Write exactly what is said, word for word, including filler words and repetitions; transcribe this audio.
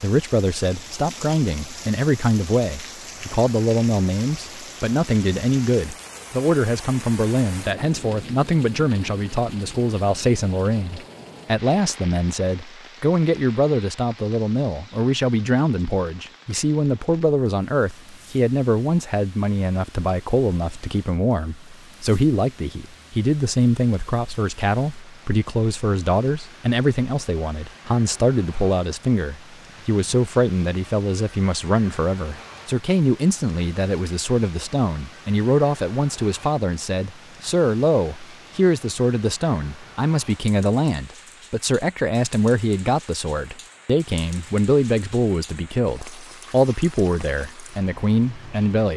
The rich brother said, "Stop grinding," in every kind of way. He called the little mill names, but nothing did any good. The order has come from Berlin that henceforth nothing but German shall be taught in the schools of Alsace and Lorraine. At last the men said, "Go and get your brother to stop the little mill, or we shall be drowned in porridge." You see, when the poor brother was on earth, he had never once had money enough to buy coal enough to keep him warm. So he liked the heat. He did the same thing with crops for his cattle, pretty clothes for his daughters, and everything else they wanted. Hans started to pull out his finger. He was so frightened that he felt as if he must run forever. Sir Kay knew instantly that it was the Sword of the Stone, and he rode off at once to his father and said, "Sir, lo, here is the Sword of the Stone. I must be king of the land." But Sir Ector asked him where he had got the sword. The day came when Billy Beg's bull was to be killed. All the people were there, and the queen, and Billy.